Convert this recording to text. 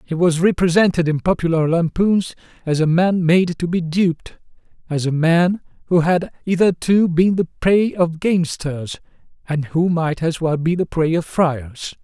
He was represented in popular lampoons as a man made to be duped, as a man who had hitherto been the prey of gamesters, and who might as well be the prey of friars.